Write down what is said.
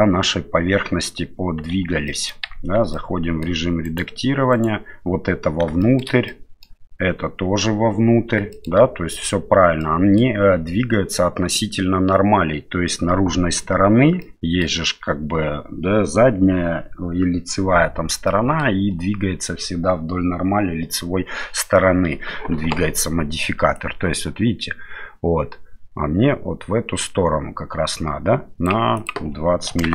нашей поверхности подвигались. Да, заходим в режим редактирования. Вот это вовнутрь. Это тоже вовнутрь. Да, то есть все правильно. Они двигаются относительно нормалей. То есть наружной стороны. Есть же как бы, да, задняя и лицевая там сторона. И двигается всегда вдоль нормали лицевой стороны. Двигается модификатор. То есть вот видите. Вот. А мне вот в эту сторону как раз надо. На 20 мм.